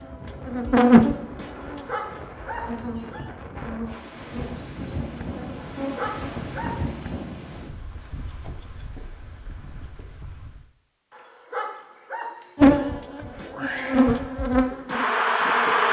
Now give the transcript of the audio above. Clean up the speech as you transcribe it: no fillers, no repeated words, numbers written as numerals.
(no speech)